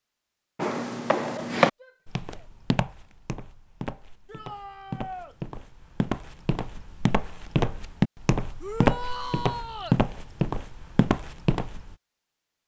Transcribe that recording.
(no speech)